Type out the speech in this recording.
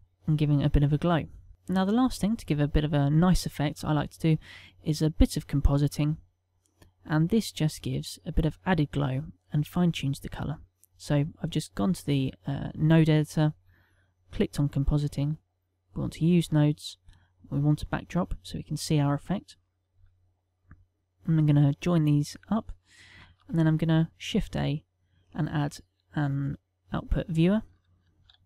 and giving it a bit of a glow. Now the last thing to give a bit of a nice effect I like to do is a bit of compositing, and this just gives a bit of added glow and fine-tunes the colour. So I've just gone to the node editor, clicked on compositing, we want to use nodes, we want a backdrop so we can see our effect. And I'm going to join these up, and then I'm going to Shift A and add an output viewer.